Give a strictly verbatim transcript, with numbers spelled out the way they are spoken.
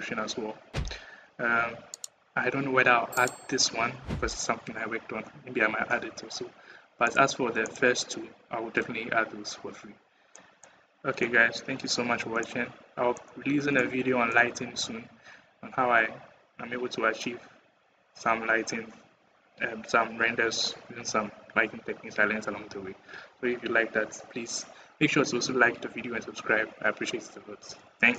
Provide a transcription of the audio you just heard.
as well. Um, I don't know whether I'll add this one because it's something I worked on. Maybe I might add it also. But as for the first two, I will definitely add those for free. Okay guys, thank you so much for watching. I'll be releasing a video on lighting soon, on how I am able to achieve some lighting, um, some renders using some lighting techniques I learned along the way. So if you like that, please make sure to also like the video and subscribe. I appreciate it a lot. Thank you.